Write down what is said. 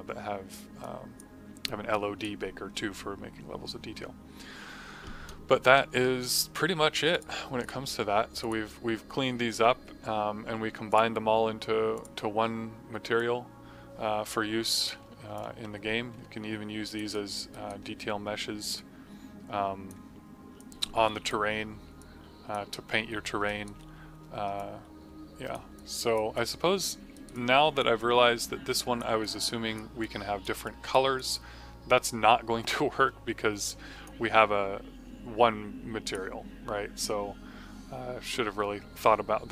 that have an LOD baker too for making levels of detail. But that is pretty much it when it comes to that. So we've cleaned these up and we combined them all into one material for use in the game. You can even use these as detail meshes on the terrain to paint your terrain. Yeah, so I suppose now that I've realized that this one I was assuming we can have different colors, that's not going to work because we have one material, right? So should have really thought about